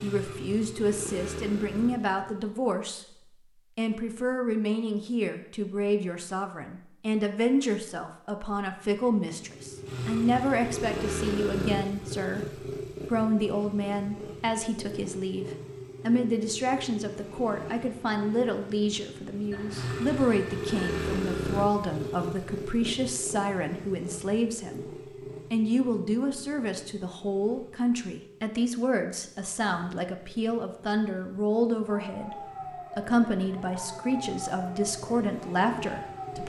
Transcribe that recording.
You refuse to assist in bringing about the divorce and prefer remaining here to brave your sovereign and avenge yourself upon a fickle mistress. I never expect to see you again, sir, groaned the old man as he took his leave. Amid the distractions of the court, I could find little leisure for the muse. Liberate the king from the thraldom of the capricious siren who enslaves him, and you will do a service to the whole country. At these words, a sound like a peal of thunder rolled overhead, accompanied by screeches of discordant laughter to